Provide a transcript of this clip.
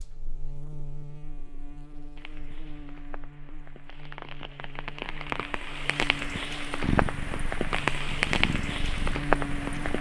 (no speech)